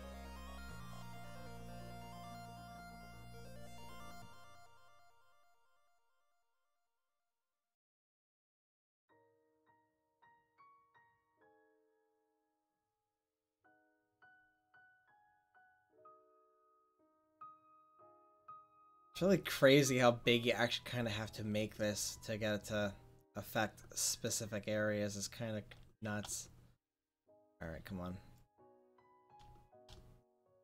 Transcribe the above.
It's really crazy how big you actually kind of have to make this to get it to affect specific areas. It's kind of nuts. Alright, come on.